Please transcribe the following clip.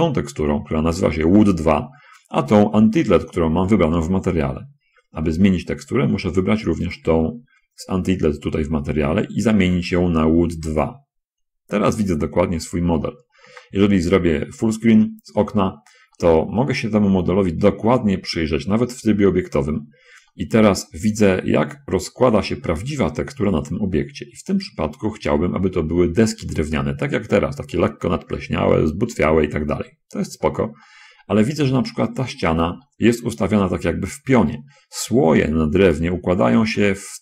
teksturą, która nazywa się Wood 2, a tą Untitled, którą mam wybraną w materiale. Aby zmienić teksturę, muszę wybrać również tą z Untitled tutaj w materiale i zamienić ją na Wood 2. Teraz widzę dokładnie swój model. Jeżeli zrobię full screen z okna, to mogę się temu modelowi dokładnie przyjrzeć, nawet w trybie obiektowym. I teraz widzę, jak rozkłada się prawdziwa tekstura na tym obiekcie. I w tym przypadku chciałbym, aby to były deski drewniane, tak jak teraz, takie lekko nadpleśniałe, zbutwiałe i tak dalej. To jest spoko. Ale widzę, że na przykład ta ściana jest ustawiona tak jakby w pionie. Słoje na drewnie układają się w